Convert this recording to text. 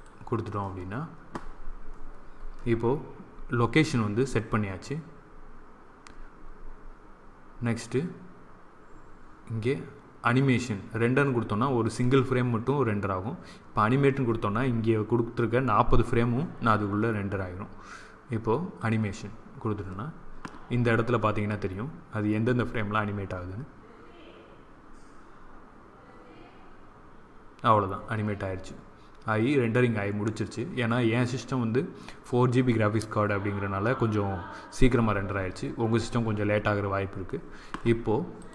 கொடுத்துட்டோம் அப்படின்னா இப்போது லொக்கேஷன் வந்து செட் பண்ணியாச்சு. நெக்ஸ்ட்டு இங்கே அனிமேஷன் ரெண்டர்னு கொடுத்தோன்னா ஒரு சிங்கிள் ஃப்ரேம் மட்டும் ரெண்டர் ஆகும். இப்போ அனிமேட்னு கொடுத்தோன்னா இங்கே கொடுத்துருக்க 40 ஃப்ரேமும் நான் அதுக்குள்ளே ரெண்டர் ஆகிடும். இப்போது அனிமேஷன் கொடுத்துட்டோன்னா இந்த இடத்துல பார்த்தீங்கன்னா தெரியும் அது எந்தெந்த ஃப்ரேம்லாம் அனிமேட் ஆகுதுன்னு. அவ்வளோதான், அனிமேட் ஆகிடுச்சு. ரெண்டரிங் ஆகி முடிச்சிருச்சு. ஏன்னா என் சிஸ்டம் வந்து 4GB கிராஃபிக்ஸ் கார்டு அப்படிங்கிறனால கொஞ்சம் சீக்கிரமாக ரெண்டர் ஆகிடுச்சு. உங்கள் சிஸ்டம் கொஞ்சம் லேட் ஆகிற வாய்ப்பு இருக்குது. இப்போது